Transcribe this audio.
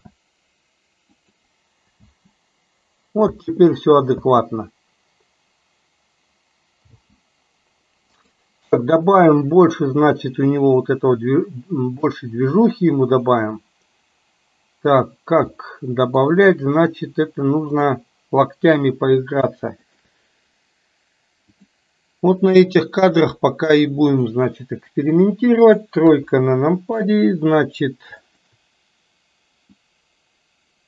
Вот теперь все адекватно. Так, добавим больше, значит, у него вот этого больше движухи ему добавим. Так, как добавлять? Значит, это нужно локтями поиграться. Вот на этих кадрах пока и будем, значит, экспериментировать. Тройка на нампаде, значит,